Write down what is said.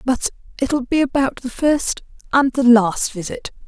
But it'll be about the first and the last visit.